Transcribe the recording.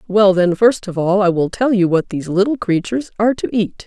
Well then, first of all, I will tell you what these little creatures are to eat.